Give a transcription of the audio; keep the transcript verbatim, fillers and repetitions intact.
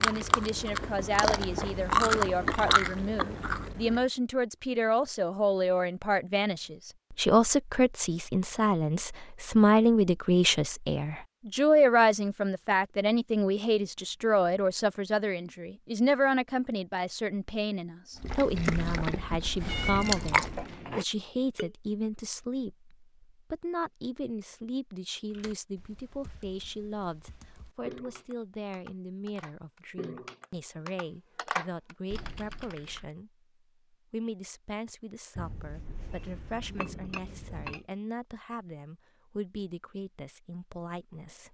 when this condition of causality is either wholly or partly removed, the emotion towards Peter also wholly or in part vanishes. She also curtsies in silence, smiling with a gracious air. Joy arising from the fact that anything we hate is destroyed or suffers other injury is never unaccompanied by a certain pain in us. So enamored had she become of it that she hated even to sleep. But not even in sleep did she lose the beautiful face she loved, for it was still there in the mirror of dream. Miss Array, without great preparation, we may dispense with the supper, but refreshments are necessary, and not to have them would be the greatest impoliteness.